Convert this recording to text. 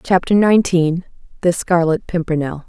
Chapter 19. The Scarlet Pimpernel.